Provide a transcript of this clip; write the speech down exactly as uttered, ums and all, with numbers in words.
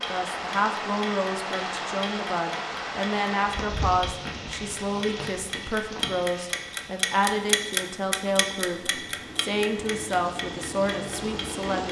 thus the half-blown rose bud to join the bud, and then, after a pause, she slowly kissed the perfect rose and added it to the telltale group, saying to herself with a sort of sweet solemnity,